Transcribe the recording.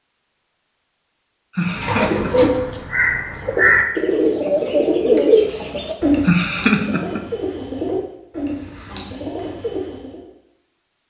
(no speech)